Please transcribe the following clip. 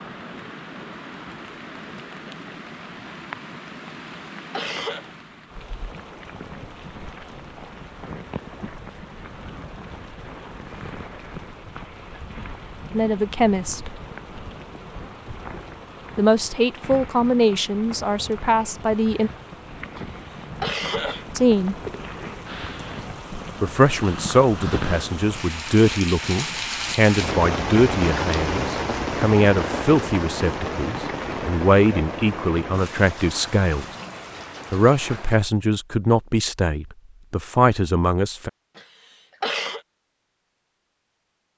Planet of a chemist. The most hateful combinations are surpassed by the scene. Refreshments sold to the passengers were dirty looking, handed by dirtier hands, coming out of filthy receptacles, and weighed in equally unattractive scales. The rush of passengers could not be stayed. The fighters among us